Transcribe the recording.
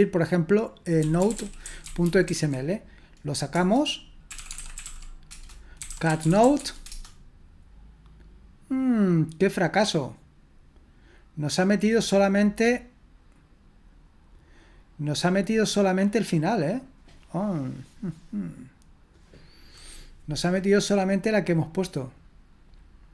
Por ejemplo, node.xml, lo sacamos, cat node, qué fracaso, nos ha metido solamente el final, nos ha metido solamente la que hemos puesto.